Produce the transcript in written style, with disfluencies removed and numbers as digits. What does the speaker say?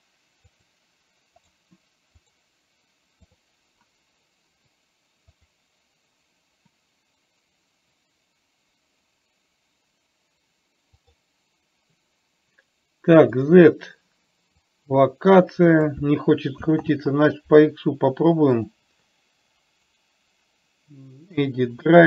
Так, Z. Локация. Не хочет крутиться. Значит, по X попробуем. Edit Drive.